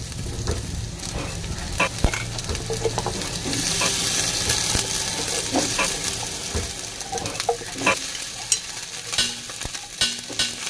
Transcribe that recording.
(no speech)